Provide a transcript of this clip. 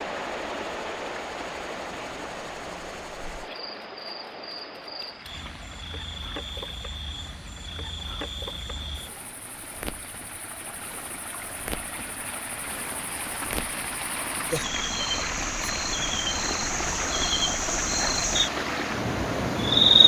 (no speech)